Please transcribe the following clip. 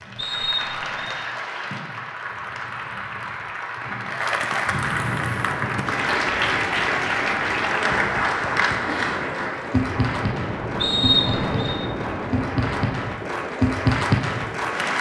(no speech)